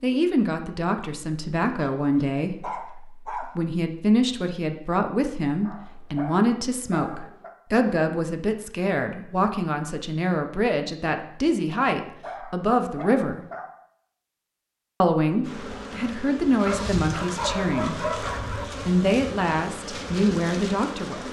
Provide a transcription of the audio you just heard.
They even got the doctor some tobacco one day, when he had finished what he had brought with him and wanted to smoke. Gub-Gub was a bit scared, walking on such a narrow bridge at that dizzy height above the river. Following, had heard the noise of the monkeys cheering, and they at last knew where the doctor was.